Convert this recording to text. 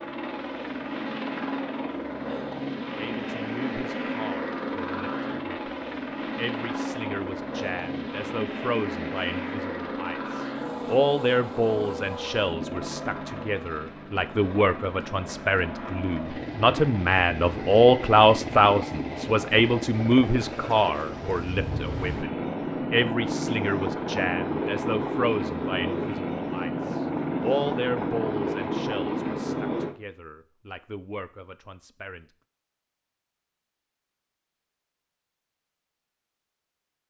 able to move his car with a lifted grip. Every slinger was jammed, as though frozen by invisible ice. All their balls and shells were stuck together like the work of a transparent glue. Not a man of all Klaus' thousands was able to move his car or lift a weapon. Every slinger was jammed, as though frozen by invisible ice. All their balls and shells were stuck together like the work of a transparent